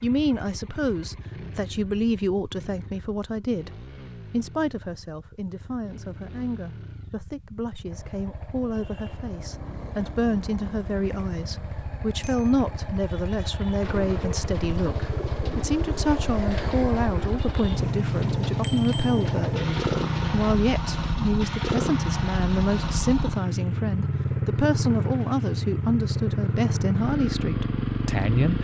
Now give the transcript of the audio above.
You mean, I suppose, that you believe you ought to thank me for what I did." In spite of herself, in defiance of her anger, the thick blushes came all over her face and burnt into her very eyes, which fell not, nevertheless, from their grave and steady look. It seemed to touch on and call out all the points of difference which had often repelled her, while yet he was the pleasantest man, the most sympathizing friend, the person of all others who understood her best in Harley Street. "Tanya,"